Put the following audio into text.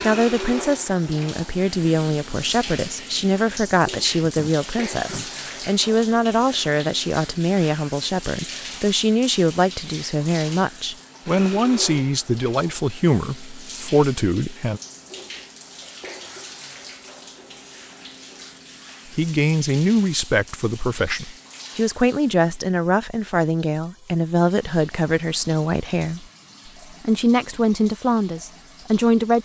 Now though the Princess Sunbeam appeared to be only a poor shepherdess, she never forgot that she was a real princess, and she was not at all sure that she ought to marry a humble shepherd, though she knew she would like to do so very much. When one sees the delightful humor, fortitude, and he gains a new respect for the profession. She was quaintly dressed in a ruff and farthingale, and a velvet hood covered her snow-white hair. And she next went into Flanders, and joined a regiment